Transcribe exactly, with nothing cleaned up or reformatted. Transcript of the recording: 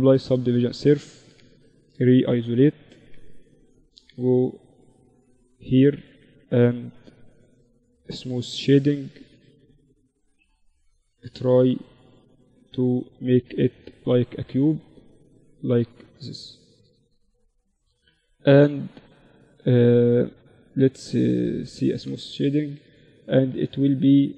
سبلايس سب ديفيجن سيرف ري ايزوليت go here and smooth shading, try to make it like a cube like this, and uh, let's uh, see a smooth shading, and it will be